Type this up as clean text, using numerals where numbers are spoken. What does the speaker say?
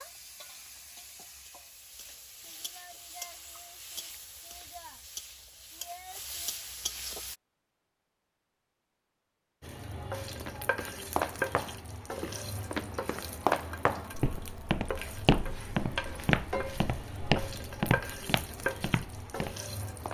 (no speech)